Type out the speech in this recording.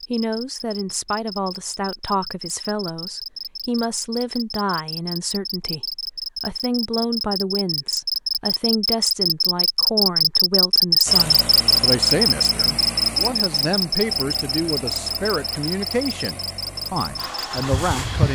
He knows that in spite of all the stout talk of his fellows, he must live and die in uncertainty, a thing blown by the winds, a thing destined like corn to wilt in the sun. But I say, mister, what has them papers to do with a spirit communication? Fine, and the rat cut